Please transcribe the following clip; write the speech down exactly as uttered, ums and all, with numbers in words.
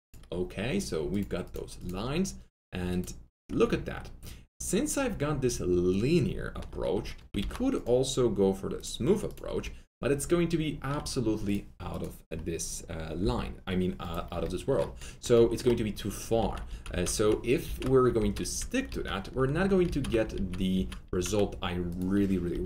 Okay, so we've got those lines, and look at that. Since I've got this linear approach, we could also go for the smooth approach, but it's going to be absolutely out of this uh, line. I mean, uh, out of this world. So it's going to be too far. Uh, so if we're going to stick to that, we're not going to get the result I really, really